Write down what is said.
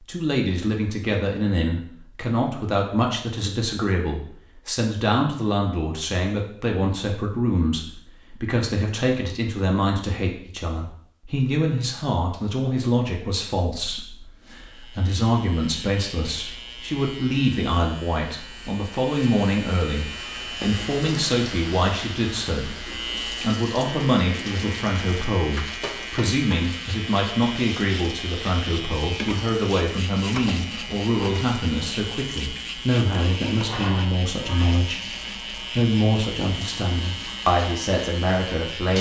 Two ladies living together in an inn cannot, without much that is disagreeable, send down to the landlord saying that they want separate rooms, because they have taken it into their minds to hate each other. He knew in his heart that all his logic was false, and his arguments baseless. She would leave the Isle of Wight on the following morning early, informing Sophie why she did so, and would offer money to the little Franco-Pole, presuming that it might not be agreeable to the Franco-Pole to be hurried away from her marine or rural happiness so quickly. No, Harry, there must be no more such a knowledge, no more such understanding. He sets America aflame